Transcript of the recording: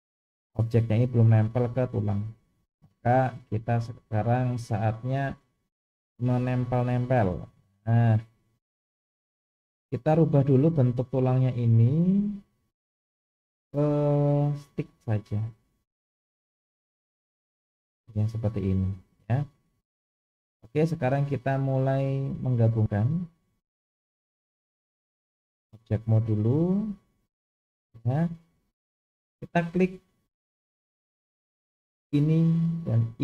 objeknya ini belum nempel ke tulang. Maka kita sekarang saatnya menempel-nempel. Nah, kita rubah dulu bentuk tulangnya ini ke stick saja. Ya, seperti ini ya. Oke, sekarang kita mulai menggabungkan objek mode dulu ya. Kita klik ini dan